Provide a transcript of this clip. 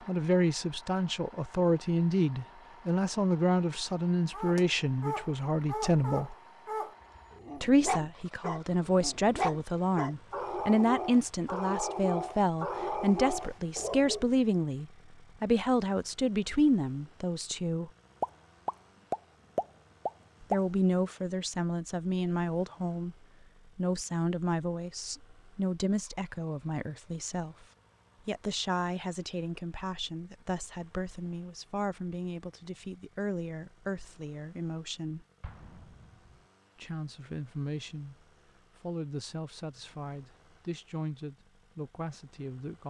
had a very substantial authority indeed, unless on the ground of sudden inspiration, which was hardly tenable. "Teresa," he called in a voice dreadful with alarm, and in that instant the last veil fell, and desperately, scarce believingly, I beheld how it stood between them, those two. There will be no further semblance of me in my old home, no sound of my voice, no dimmest echo of my earthly self. Yet the shy, hesitating compassion that thus had birth in me was far from being able to defeat the earlier, earthlier emotion. Chance of information followed the self-satisfied, disjointed loquacity of Luke